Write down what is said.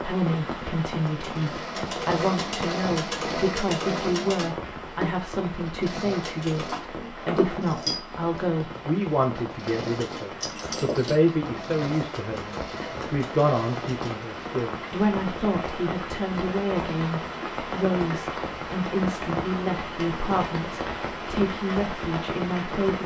Tony, continued he, I want to know, because if you were, I have something to say to you, and if not, I'll go. We wanted to get rid of her, but the baby is so used to her. We've gone on keeping her still. When I thought he had turned away again, rose and instantly left the apartment, taking refuge in my favourite